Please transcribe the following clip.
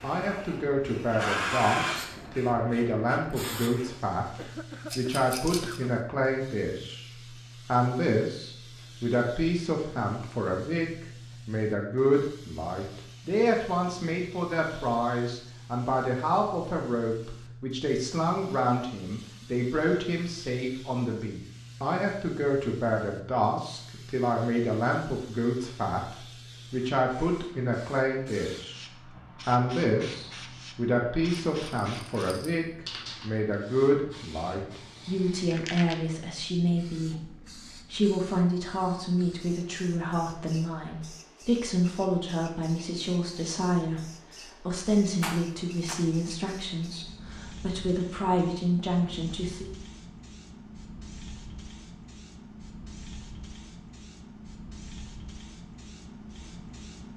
I have to go to bed at dusk till I make a lamp of goat's fat, which I put in a clay dish, and this, with a piece of hemp for a wick, made a good light. They at once made for their prize, and by the help of a rope, which they slung round him, they brought him safe on the beach. I have to go to bed at dusk till I made a lamp of goat's fat, which I put in a clay dish, and this, with a piece of hemp for a wick, made a good light. Beauty and heiress as she may be, she will find it hard to meet with a truer heart than mine. Vixen followed her by Mrs. Shaw's desire, ostensibly to receive instructions, but with a private injunction to see.